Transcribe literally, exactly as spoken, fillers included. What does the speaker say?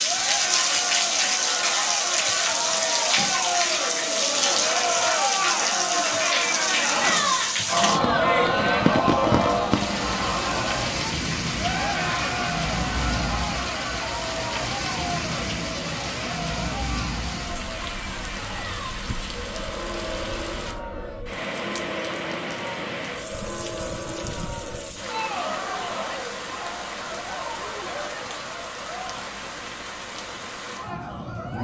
(no speech)